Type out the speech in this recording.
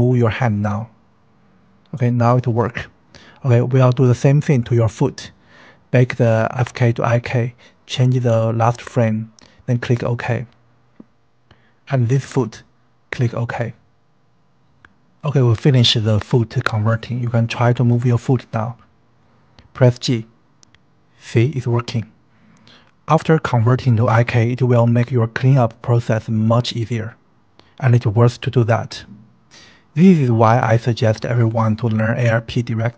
move your hand now. Okay, now it will work. Okay, we'll do the same thing to your foot. Back the FK to IK, change the last frame, then click OK. And this foot, click OK. Okay, we'll finish the foot converting. You can try to move your foot now. Press G. See, it's working. After converting to IK, it will make your cleanup process much easier. And it's worth to do that. This is why I suggest everyone to learn ARP Direct.